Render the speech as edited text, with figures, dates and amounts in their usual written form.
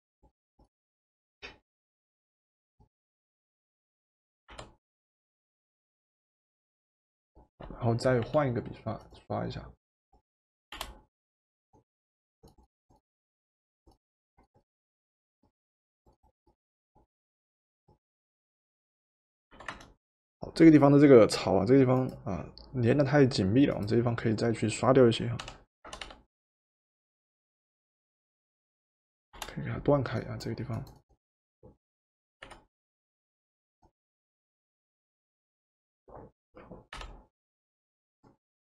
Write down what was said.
然后再换一个笔刷一下。好，这个地方的这个草啊，这个地方啊连得太紧密了，我们这地方可以再去刷掉一些哈，可以给它断开啊，这个地方。